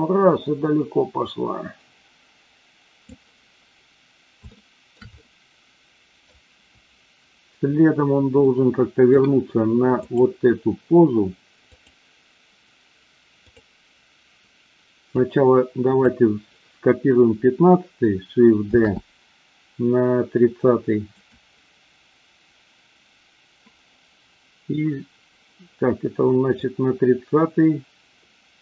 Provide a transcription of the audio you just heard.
Раз и далеко пошла. Следом он должен как-то вернуться на вот эту позу. Сначала давайте скопируем 15-й, Shift-D на 30-й. И так, это он, значит, на 30-й.